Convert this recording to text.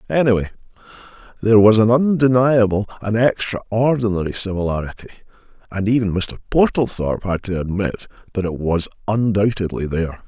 Anyway, there was an undeniable and extraordinary similarity, and even Mr. Portlethorpe had to admit that it was undoubtedly there.